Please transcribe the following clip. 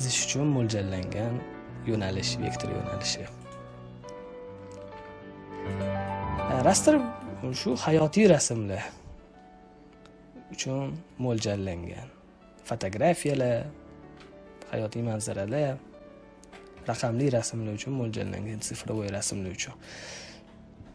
Siz uchun mo'ljallangan yo'nalish, vektor yo'nalishi. Raster shu hayotiy rasmlar uchun mo'ljallangan. Fotografiyalar, hayotiy manzaralar, raqamli rasmlar uchun mo'ljallangan, sifrovoy rasmlar uchun.